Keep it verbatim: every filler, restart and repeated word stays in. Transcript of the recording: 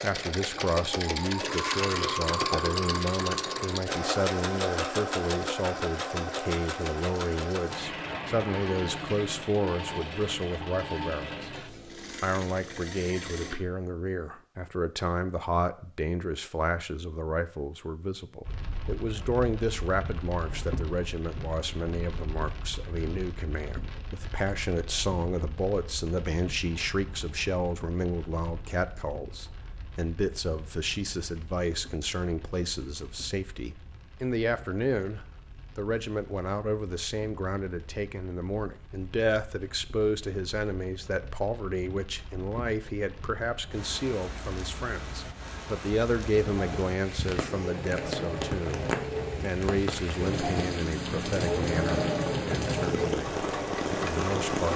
After this crossing, the youth assured himself that at any moment they might be settling or fearfully assaulted from the cave or the lowering woods. Suddenly those close forests would bristle with rifle barrels. Iron-like brigades would appear in the rear. After a time, the hot, dangerous flashes of the rifles were visible. It was during this rapid march that the regiment lost many of the marks of a new command. With the passionate song of the bullets and the banshee shrieks of shells were mingled loud catcalls and bits of facetious advice concerning places of safety. In the afternoon, the regiment went out over the same ground it had taken in the morning. In death, it exposed to his enemies that poverty which in life he had perhaps concealed from his friends. But the other gave him a glance as from the depths of a tomb, and raised his limp hand in a prophetic manner, and turned away. For the most part,